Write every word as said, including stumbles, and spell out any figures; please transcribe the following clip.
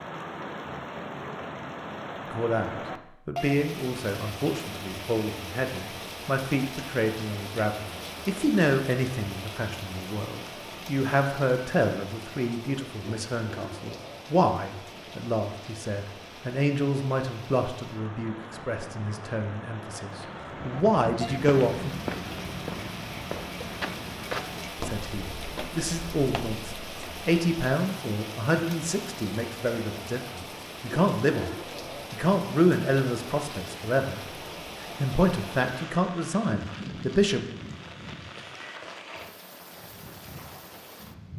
call out, but being also unfortunately fallen from heaven, my feet betrayed me on the gravel. If you know anything of the fashionable world, you have heard tell of the three beautiful Miss Herncastles. Why, at last he said, and angels might have blushed at the rebuke expressed in his tone and emphasis. Why did you go off? Said he. This is all nonsense. Eighty pounds or a hundred and sixty makes very little difference. You can't live on it. You can't ruin Eleanor's prospects forever. In point of fact, you can't resign. The bishop